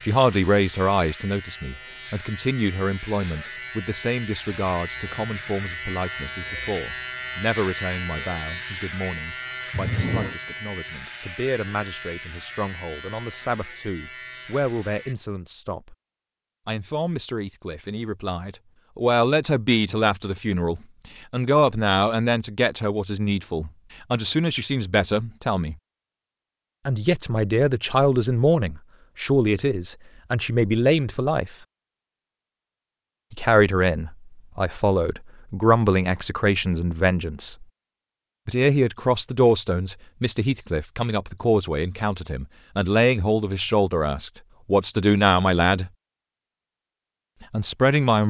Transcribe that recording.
She hardly raised her eyes to notice me, and continued her employment with the same disregard to common forms of politeness as before, never returning my bow and good morning by the slightest acknowledgment. To beard a magistrate in his stronghold, and on the Sabbath too, where will their insolence stop? I informed Mr. Heathcliff, and he replied, "Well, let her be till after the funeral, and go up now and then to get her what is needful, and as soon as she seems better, tell me." "And yet, my dear, the child is in mourning. Surely it is, and she may be lamed for life." He carried her in. I followed, grumbling execrations and vengeance. But ere he had crossed the door-stones, Mr. Heathcliff, coming up the causeway, encountered him, and laying hold of his shoulder, asked, "What's to do now, my lad?" And spreading my